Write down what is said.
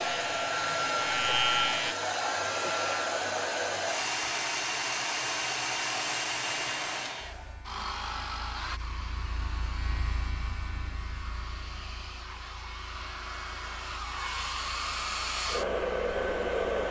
(no speech)